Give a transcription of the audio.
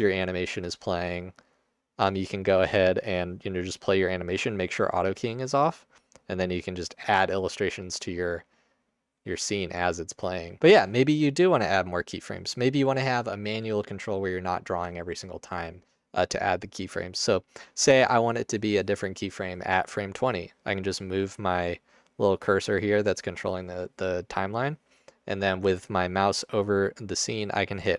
your animation is playing, you can go ahead and just play your animation, make sure auto keying is off, and then you can just add illustrations to your scene as it's playing. But yeah, maybe you do want to add more keyframes. Maybe you want to have a manual control where you're not drawing every single time to add the keyframes. So say I want it to be a different keyframe at frame 20. I can just move my little cursor here that's controlling the timeline, and then with my mouse over the scene, I can hit